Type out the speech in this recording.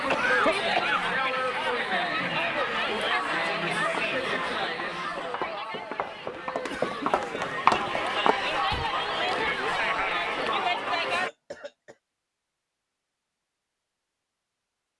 (no speech)